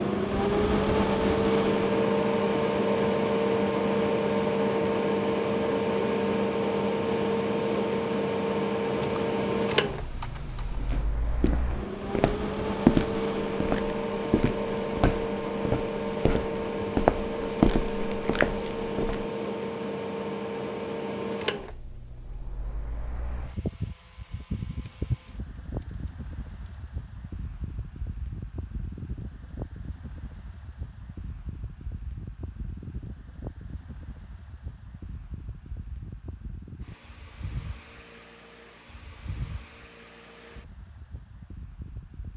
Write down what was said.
(no speech)